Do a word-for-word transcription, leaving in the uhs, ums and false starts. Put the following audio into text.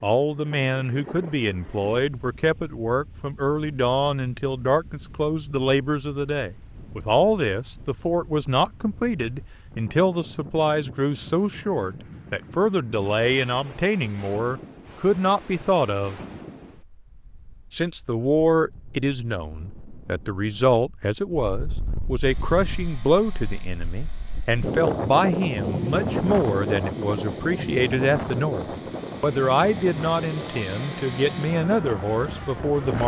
All the men who could be employed were kept at work from early dawn until darkness closed the labors of the day. With all this, the fort was not completed until the supplies grew so short that further delay in obtaining more could not be thought of. Since the war it is known that the result, as it was, was a crushing blow to the enemy, and felt by him much more than it was appreciated at the North. Whether I did not intend to get me another horse before the